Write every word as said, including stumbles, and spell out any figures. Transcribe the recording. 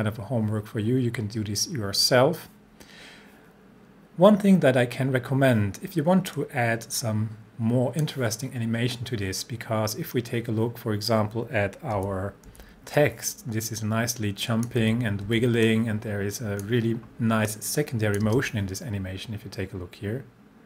kind of a homework for you. You can do this yourself. One thing that I can recommend, if you want to add some more interesting animation to this, because if we take a look, for example, at our text, this is nicely jumping and wiggling, and there is a really nice secondary motion in this animation if you take a look here.